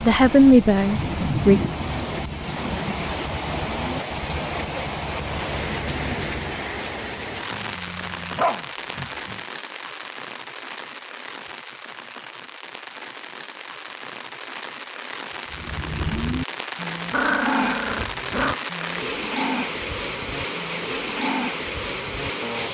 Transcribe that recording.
The Heavenly Bear, Rick.